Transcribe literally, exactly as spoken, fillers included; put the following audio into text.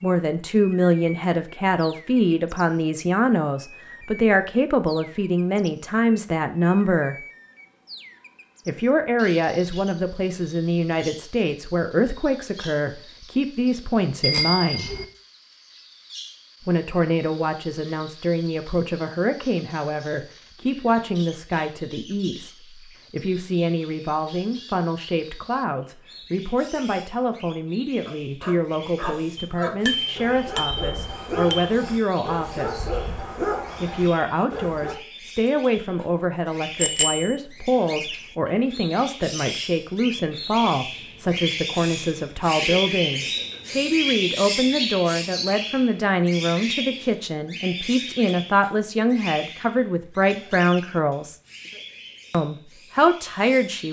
More than two million head of cattle feed upon these llanos, but they are capable of feeding many times that number. If your area is one of the places in the United States where earthquakes occur, keep these points in mind. When a tornado watch is announced during the approach of a hurricane, however, keep watching the sky to the east. If you see any revolving, funnel-shaped clouds, report them by telephone immediately to your local police department, sheriff's office, or weather bureau office. If you are outdoors, stay away from overhead electric wires, poles, or anything else that might shake loose and fall, such as the cornices of tall buildings. Katie Reed opened the door that led from the dining room to the kitchen and peeped in a thoughtless young head covered with bright brown curls. How tired she